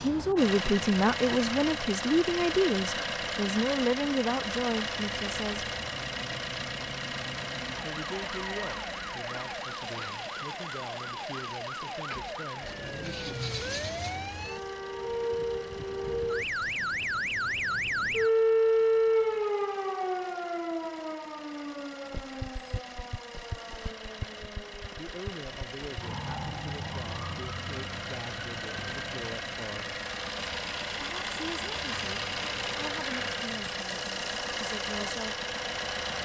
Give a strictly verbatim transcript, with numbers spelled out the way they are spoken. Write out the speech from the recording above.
He was always repeating that. It was one of his leading ideas. There's no living without joy, Mitchell says. As he came to Lyon, he marched persevering, looking down on the field where Mister Fenwick's friends planted his seeds. The owner of the radio happened to look down through a plate-glass window on the floor at Ford. Perhaps he is hypnotized. I'll have an explanation later, she said to herself.